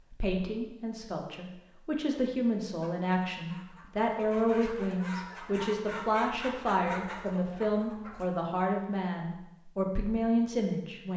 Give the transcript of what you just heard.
Painting and sculpture, which is the human soul in action, that arrow with wings, which is the flash of fire from the film or the heart of man, or Pygmalion's image when